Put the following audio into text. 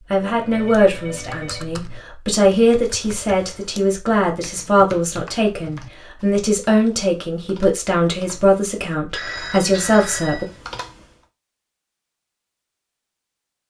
I have had no word from Mr. Anthony, but I hear that he said that he was glad that his father was not taken, and that his own taking he puts down to his brother's account, as yourself, sir.